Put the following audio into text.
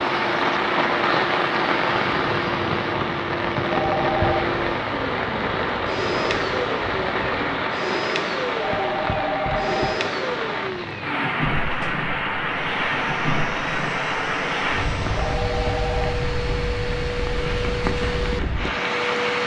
(no speech)